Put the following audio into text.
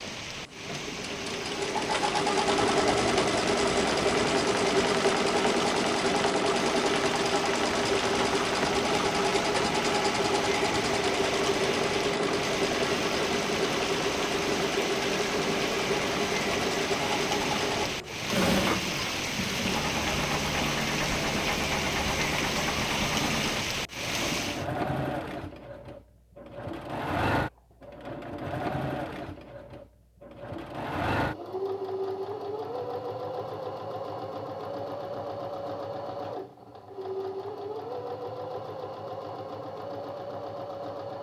(no speech)